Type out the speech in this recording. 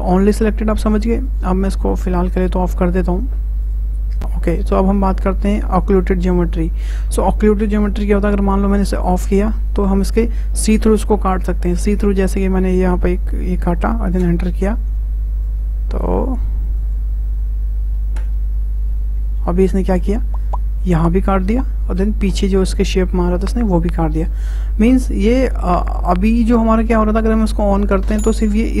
Only selected, आप समझ गए। अब मैं इसको फिलहाल के लिए तो ऑफ कर देता हूँ। ओके, तो अब हम बात करते हैं ऑक्लूटेड ज्योमेट्री। सो ऑक्लूटेड ज्योमेट्री क्या होता है, अगर मान लो मैंने इसे ऑफ किया तो हम इसके सी थ्रू इसको काट सकते हैं। सी थ्रू जैसे कि मैंने यहाँ पे ये काटा और देन एंटर किया तो अभी इसने क्या किया, यहाँ भी काट दिया और देन पीछे जो इसके शेप मारा था उसने वो भी काट दिया। मीन्स ये अभी जो हमारा क्या हो रहा था, अगर हम इसको ऑन करते हैं तो सिर्फ ये